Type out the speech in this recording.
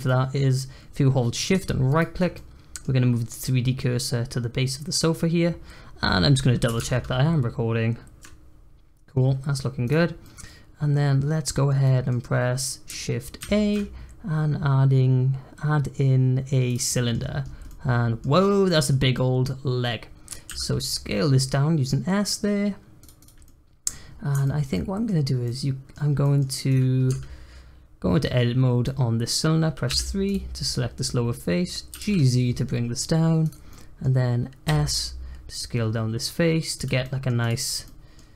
for that is if you hold shift and right click, we're going to move the 3D cursor to the base of the sofa here, and I'm just going to double check that I am recording. Cool, that's looking good. And then let's go ahead and press Shift A and add in a cylinder. And whoa, that's a big old leg. So scale this down using S there. And I think what I'm going to do is I'm going to go into edit mode on this cylinder, press 3 to select this lower face, GZ to bring this down, and then S to scale down this face to get like a nice